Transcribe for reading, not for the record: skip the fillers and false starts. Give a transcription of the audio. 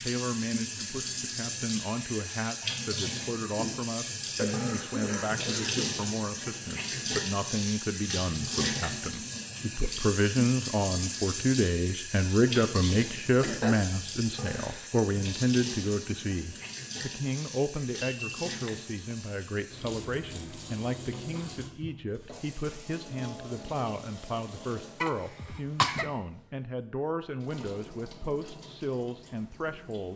Taylor managed to push the captain onto a hatch that had floated off from us, and then we swam back to the ship for more assistance, but nothing could be done for the captain. We put provisions on for 2 days and rigged up a makeshift mast and sail, for we intended to go to sea. The king opened the agricultural season by a great celebration, and like the kings of Egypt, he put his hand to the plow and plowed the first furrow, hewn stone, and had doors and windows with posts, sills, and thresholds